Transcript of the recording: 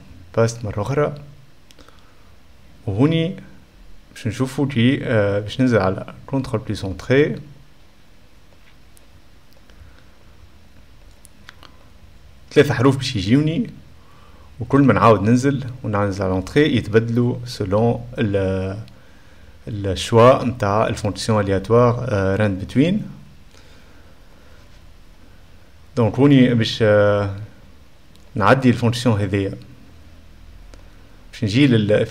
باست مرة أخرى. وهوني باش نشوفو كي باش ننزل على كونترول بلس انتري ثلاثة حروف باش يجيوني، وكل ما نعاود ننزل وننزل على لونتري يتبدلوا سولون الشوا نتاع الفونكسيون الياتوار راند بتوين. دونك هوني باش نعدي الفونكسيون هذيا باش نجي